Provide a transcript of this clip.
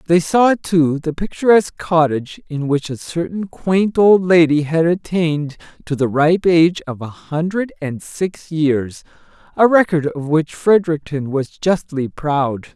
They saw, too, the picturesque cottage in which a certain quaint old lady had attained to the ripe age of 106 years, a record of which Fredericton was justly proud.